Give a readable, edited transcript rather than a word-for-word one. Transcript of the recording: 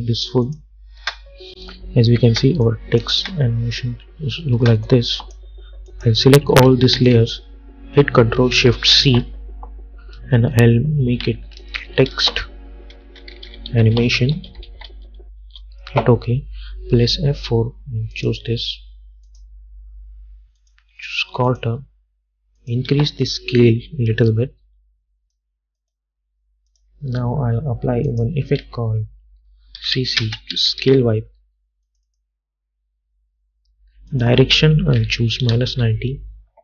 useful. As we can see, our text animation look like this. I'll select all these layers, hit Ctrl+Shift+C, and I'll make it text animation. Hit OK. Place F4 and choose this. Choose quarter. Increase the scale a little bit. Now I'll apply one effect called CC Scale Wipe. Direction, I'll choose -90.